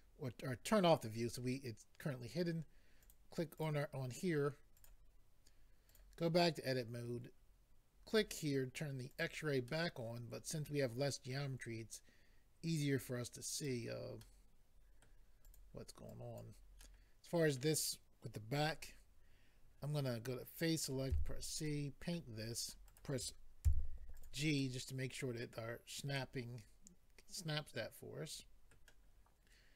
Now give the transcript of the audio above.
or turn off the view. So it's currently hidden. Click on here. Go back to edit mode. Click here, turn the X-ray back on, but since we have less geometry, it's easier for us to see what's going on. As far as this with the back, I'm gonna go to face select, press C, paint this, press G just to make sure that our snapping snaps that for us.